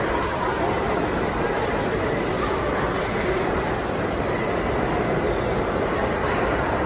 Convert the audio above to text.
(no speech)